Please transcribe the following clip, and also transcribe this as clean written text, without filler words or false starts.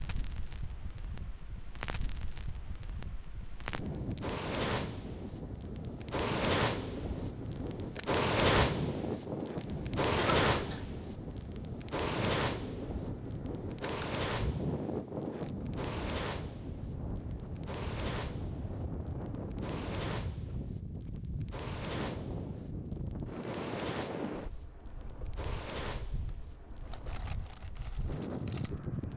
(no speech)